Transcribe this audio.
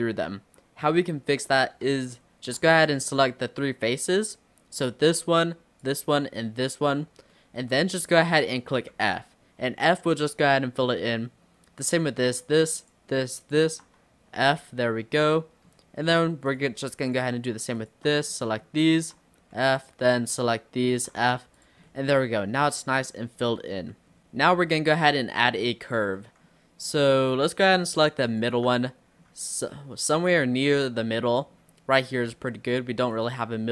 through them. How we can fix that is just go ahead and select the 3 faces. So this one, and this one. And then just go ahead and click F. And F will just go ahead and fill it in. The same with this, F, there we go. And then we're just going to go ahead and do the same with this. Select these, F, then select these, F. And there we go. Now it's nice and filled in. Now we're going to go ahead and add a curve. So let's go ahead and select the middle one. So somewhere near the middle. Right here is pretty good. We don't really have a middle.